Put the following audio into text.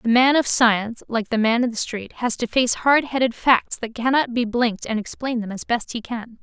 The man of science, like the man in the street, has to face hard-headed facts that cannot be blinked and explain them as best he can.